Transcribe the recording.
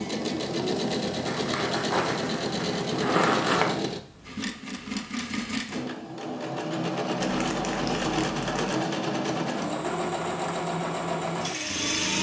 (no speech)